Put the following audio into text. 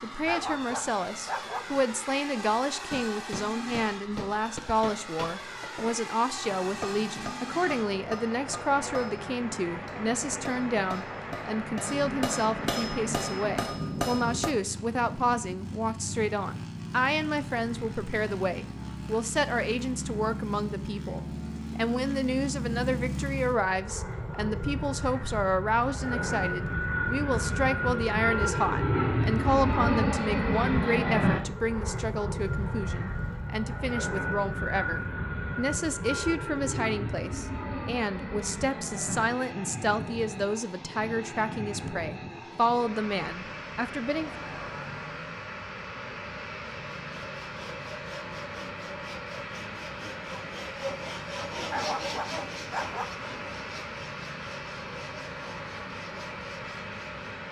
The praetor Marcellus, who had slain the Gaulish king with his own hand in the last Gaulish war, was in Ostia with a legion. Accordingly, at the next crossroad they came to, Nessus turned down and concealed himself a few paces away, while Malchus, without pausing, walked straight on. I and my friends will prepare the way. We'll set our agents to work among the people, and when the news of another victory arrives, and the people's hopes are aroused and excited, we will strike while the iron is hot, and call upon them to make one great effort to bring the struggle to a conclusion, and to finish with Rome forever. Nessus issued from his hiding place, and, with steps as silent and stealthy as those of a tiger tracking his prey, followed the man. After bidding